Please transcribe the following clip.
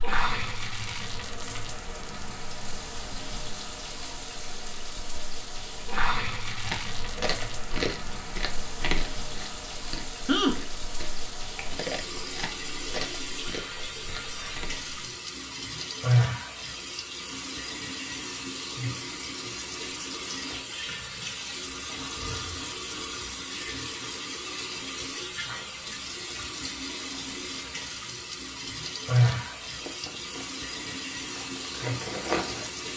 (no speech)